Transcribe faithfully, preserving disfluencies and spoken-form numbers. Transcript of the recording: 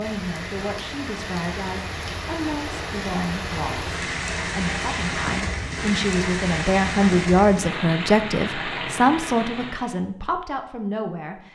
to what she described as a nice long walk. And the second time, when she was within a bare hundred yards of her objective, some sort of a cousin popped out from nowhere